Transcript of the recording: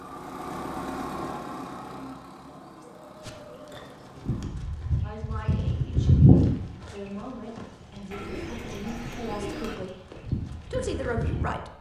Don't see the road, right?